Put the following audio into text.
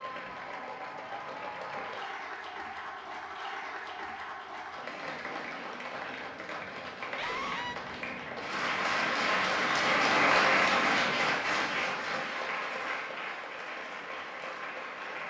(no speech)